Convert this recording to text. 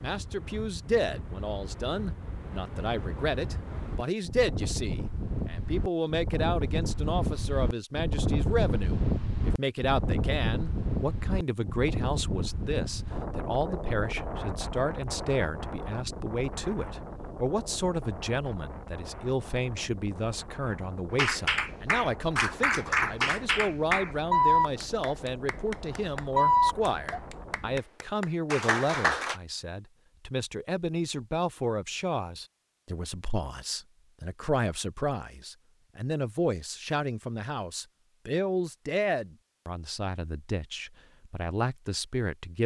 Master Pew's dead when all's done. Not that I regret it, but he's dead, you see. And people will make it out against an officer of His Majesty's revenue. If make it out they can. What kind of a great house was this, that all the parish should start and stare to be asked the way to it? Or what sort of a gentleman that his ill fame should be thus current on the wayside? And now I come to think of it, I might as well ride round there myself and report to him or Squire. I have come here with a letter, I said, to Mr. Ebenezer Balfour of Shaw's. There was a pause, then a cry of surprise, and then a voice shouting from the house, "Bill's dead!" on the side of the ditch, but I lacked the spirit to give